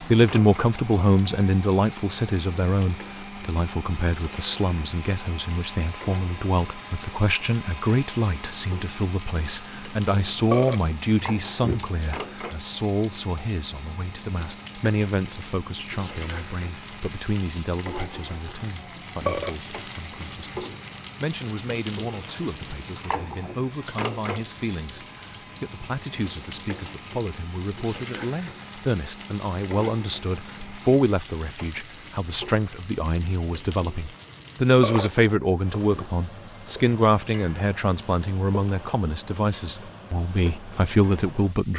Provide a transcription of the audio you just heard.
They lived in more comfortable homes and in delightful cities of their own, delightful compared with the slums and ghettos in which they had formerly dwelt. With the question, a great light seemed to fill the place, and I saw my duty sun-clear, as Saul saw his on the way to Damascus. Many events are focused sharply on my brain, but between these indelible patches I retain, by intervals, unconsciousness. Mention was made in one or two of the papers that he had been overcome by his feelings, yet the platitudes of the speakers that followed him were reported at length. Ernest and I well understood, before we left the refuge, how the strength of the iron heel was developing. The nose was a favourite organ to work upon. Skin grafting and hair transplanting were among their commonest devices. I feel that it will but